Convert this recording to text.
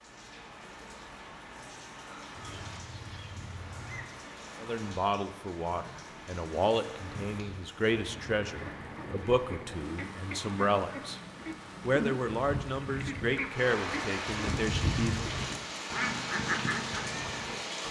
Southern bottle for water, and a wallet containing his greatest treasure, a book or two, and some relics. Where there were large numbers, great care was taken that there should be